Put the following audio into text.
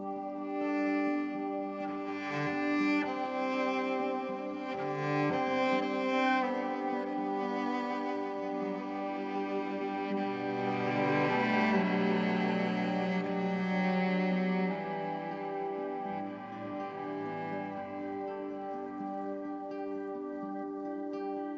(no speech)